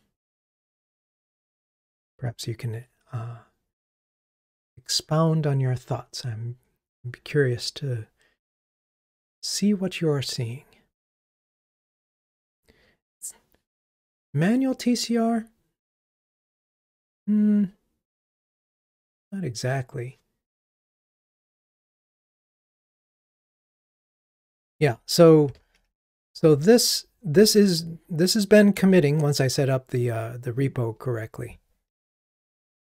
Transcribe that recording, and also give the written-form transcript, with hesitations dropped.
Perhaps you can expound on your thoughts. I'm curious to see what you're seeing. Manual TCR? Not exactly. Yeah, so this has been committing once I set up the repo correctly.